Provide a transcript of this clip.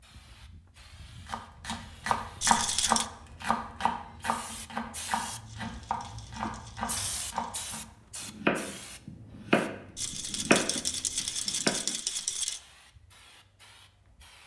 (no speech)